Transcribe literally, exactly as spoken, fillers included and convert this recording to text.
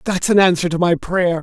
That's an answer to my prayer.